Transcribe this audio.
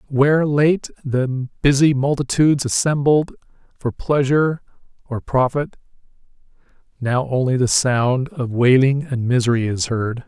Where late the busy multitudes assembled for pleasure or profit, now only the sound of wailing and misery is heard.